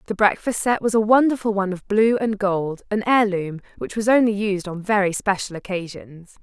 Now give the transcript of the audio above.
The breakfast set was a wonderful one of blue and gold, an heirloom, which was only used on very special occasions.